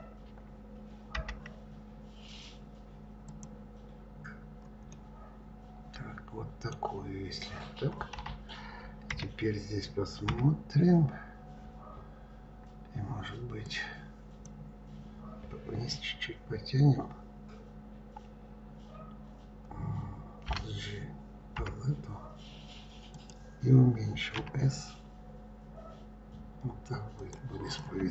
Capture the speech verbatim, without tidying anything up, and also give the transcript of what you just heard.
Так, вот такое, если так. Теперь здесь посмотрим. И может быть вниз чуть-чуть потянем. G вот эту. И уменьшим S. Вот так будет, будет справедливо.